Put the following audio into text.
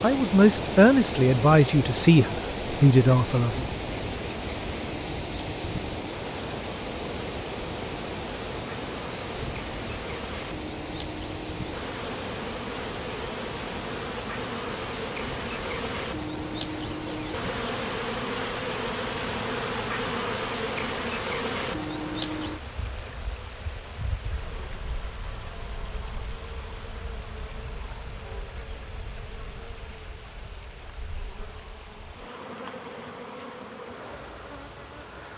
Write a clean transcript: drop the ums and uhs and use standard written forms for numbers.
I would most earnestly advise you to see her, pleaded Arthur Lovell.